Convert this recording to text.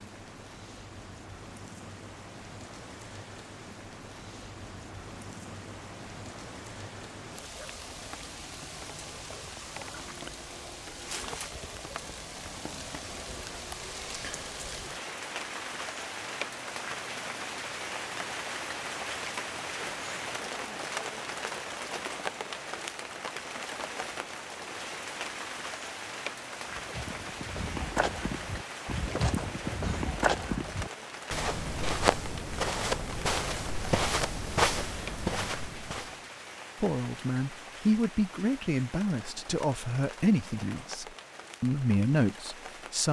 Poor old man. He would be greatly embarrassed to offer her anything else. Mere notes.